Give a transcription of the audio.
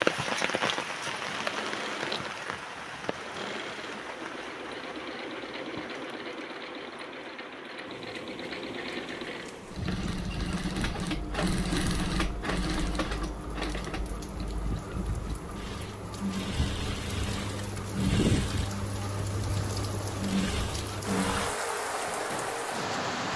(no speech)